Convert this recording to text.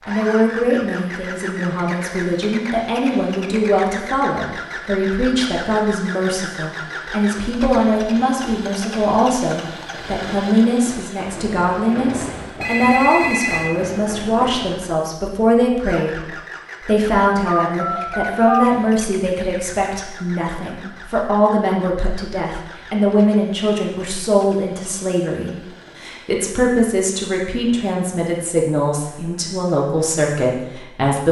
And there were a great many things in Muhammad's religion that anyone would do well to follow, for he preached that God was merciful, and his people on earth must be merciful also, that cleanliness is next to godliness, and that all his followers must wash themselves before they prayed. They found, however, that from that mercy they could expect nothing, for all the men were put to death, and the women and children were sold into slavery. Its purpose is to repeat transmitted signals into a local circuit as the